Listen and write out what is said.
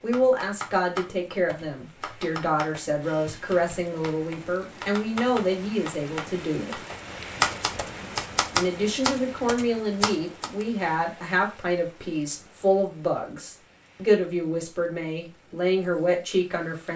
"We will ask God to take care of them, dear daughter," said Rose, caressing the little weeper, "and we know that He is able to do it." In addition to the cornmeal and meat, we had a half pint of peas full of bugs. "Good of you," whispered May, laying her wet cheek on her friend's